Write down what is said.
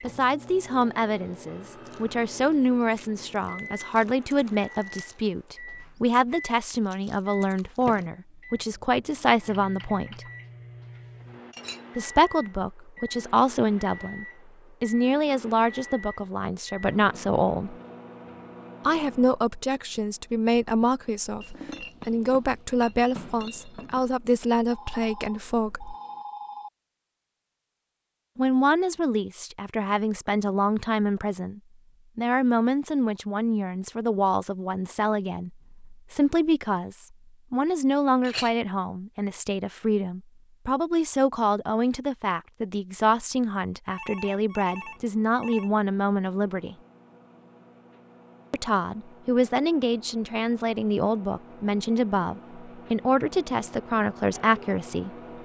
Besides these home evidences, which are so numerous and strong as hardly to admit of dispute, we have the testimony of a learned foreigner, which is quite decisive on the point. The Speckled Book, which is also in Dublin, is nearly as large as the Book of Leinster, but not so old. I have no objections to be made a marquis of, and go back to La Belle France, out of this land of plague and fog. When one is released after having spent a long time in prison, there are moments in which one yearns for the walls of one's cell again, simply because one is no longer quite at home in a state of freedom, probably so called owing to the fact that the exhausting hunt after daily bread does not leave one a moment of liberty. Todd, who was then engaged in translating the old book mentioned above, in order to test the chronicler's accuracy,